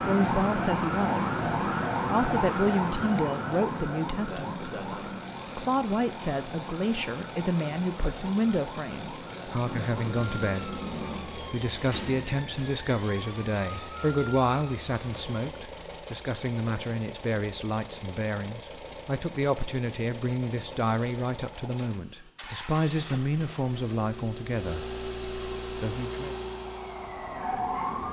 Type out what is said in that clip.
Rosewell says he was. Also that William Tyndale wrote the New Testament. Claude White says a glacier is a man who puts in window frames. Partner having gone to bed, we discussed the attempts and discoveries of the day. For a good while we sat and smoked, discussing the matter in its various lights and bearings. I took the opportunity of bringing this diary right up to the moment. Despises the meaner forms of life altogether, though he dreads